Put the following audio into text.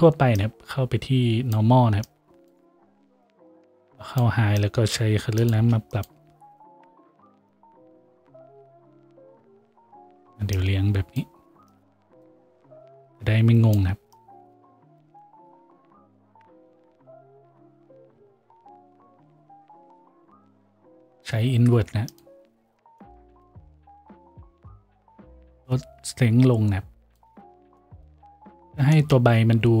ทั่วไปนะครับเข้าไปที่ normal นะครับเข้า high แล้วก็ใช้ color lamp มาปรับเดี๋ยวเลี้ยงแบบนี้จะได้ไม่งงครับใช้ invert นะลด strength ลงนะครับให้ตัวใบมันดู